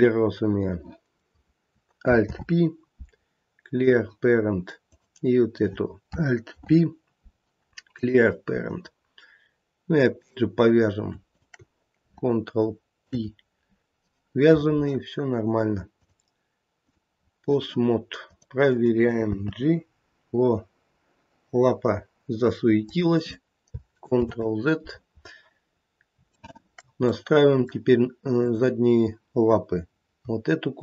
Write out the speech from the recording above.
первого сумея. Alt-P, clear parent и вот эту Alt-P, clear parent. Ну и опять же повяжем. Ctrl-P. Вязаные, все нормально. Postmod. Проверяем G. О, лапа засуетилась. Ctrl-Z. Настраиваем теперь задние лапы. Вот эту